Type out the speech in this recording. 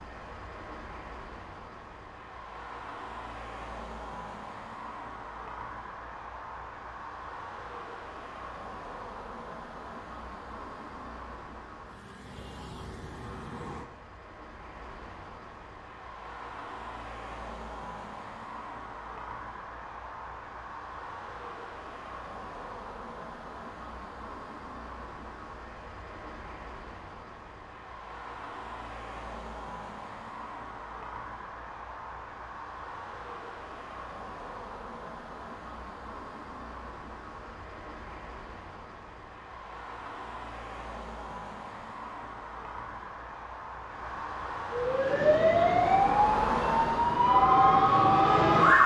(no speech)